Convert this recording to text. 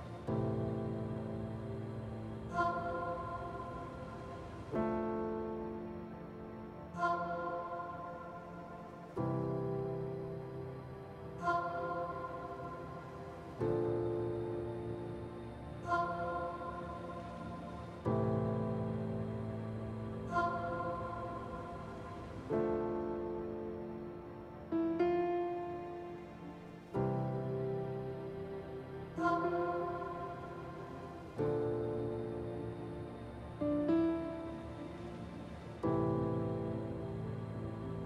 (no speech)